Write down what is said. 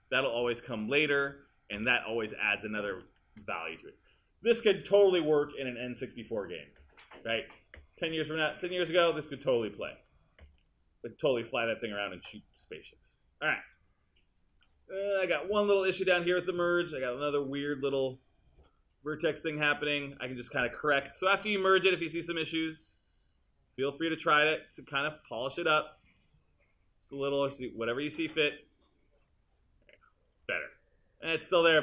that'll always come later, and that always adds another value to it. This could totally work in an N64 game, right? 10 years ago, this could totally play. It totally fly that thing around and shoot spaceships. All right. I got one little issue down here with the merge. I got another weird little vertex thing happening. I can just kind of correct. So after you merge it, if you see some issues, feel free to try it to kind of polish it up. Just a little, whatever you see fit. Better. And it's still there.